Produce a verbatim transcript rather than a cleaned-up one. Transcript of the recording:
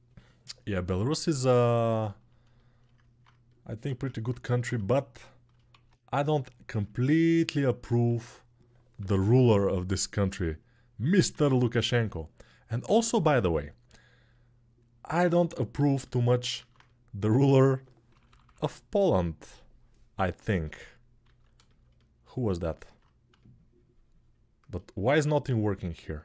Yeah, Belarus is, uh, I think, pretty good country, but I don't completely approve the ruler of this country, Mister Lukashenko. And also, by the way, I don't approve too much the ruler of Poland, I think. Who was that? But why is nothing working here?